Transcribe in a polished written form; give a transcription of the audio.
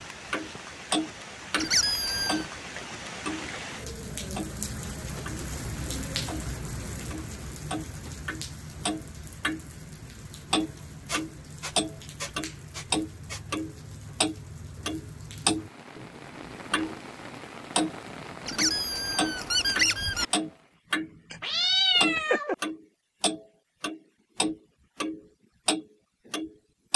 (no speech)